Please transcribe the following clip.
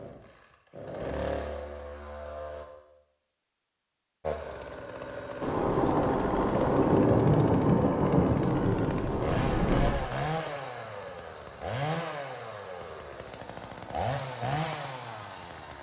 (no speech)